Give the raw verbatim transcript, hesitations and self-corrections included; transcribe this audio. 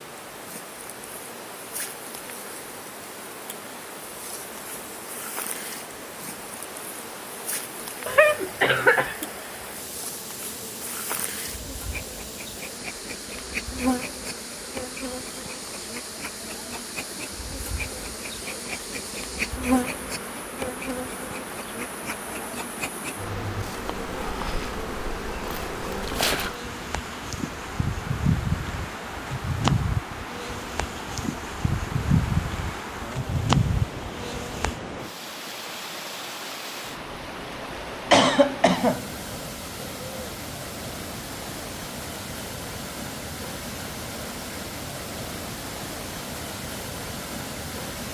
(no speech)